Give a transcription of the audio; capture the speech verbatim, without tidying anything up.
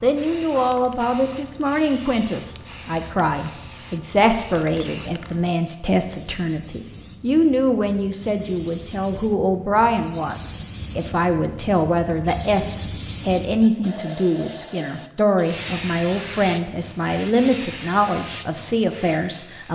Then you knew all about it this morning, Quintus, I cried, exasperated at the man's taciturnity. You knew when you said you would tell who O'Brien was, if I would tell whether the S had anything to do with Skinner. The story of my old friend, as my limited knowledge of sea affairs